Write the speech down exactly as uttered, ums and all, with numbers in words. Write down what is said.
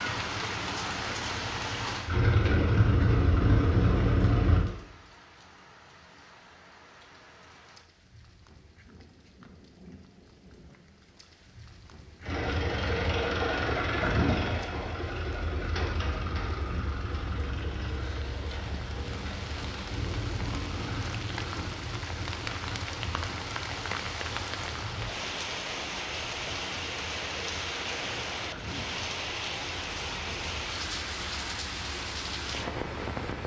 (no speech)